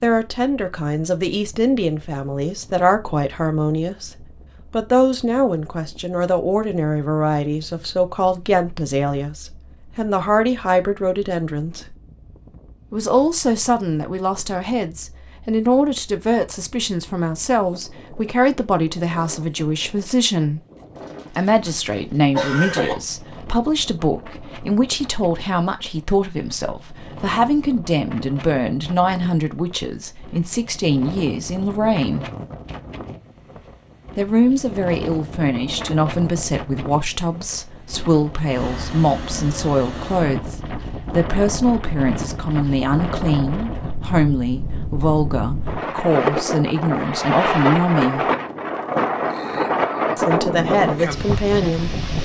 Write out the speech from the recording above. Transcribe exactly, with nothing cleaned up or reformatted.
There are tender kinds of the East Indian families that are quite harmonious, but those now in question are the ordinary varieties of so-called Ghent azaleas, and the hardy hybrid rhododendrons. It was all so sudden that we lost our heads, and in order to divert suspicions from ourselves, we carried the body to the house of a Jewish physician. A magistrate named Remigius published a book in which he told how much he thought of himself for having condemned and burned nine hundred witches in sixteen years in Lorraine. Their rooms are very ill-furnished and often beset with wash-tubs, swill pails, mops and soiled clothes. Their personal appearance is commonly unclean, homely, vulgar, coarse and ignorant, and often numbing. Into the head of its companion.